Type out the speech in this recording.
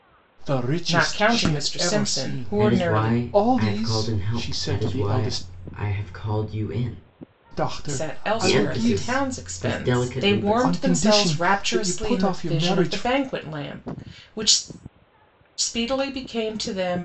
The richest, not counting Mr. Simpson, who ordinarily... All these, she said to the eldest. I have called you in. Doctor, set elsewhere at the town's expense, they warmed themselves rapturously in the vision of the banquet lamp, which speedily became to them